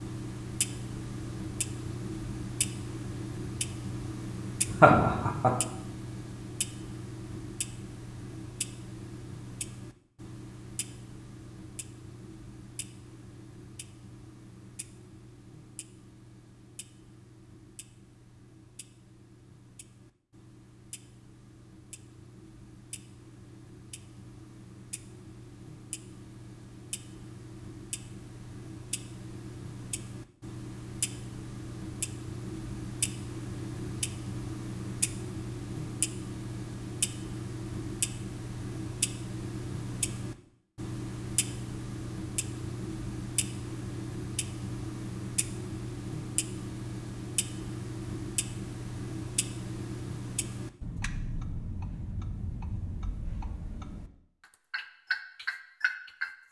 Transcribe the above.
(no speech)